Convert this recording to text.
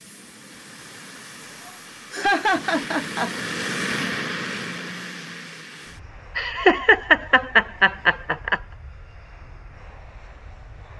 (no speech)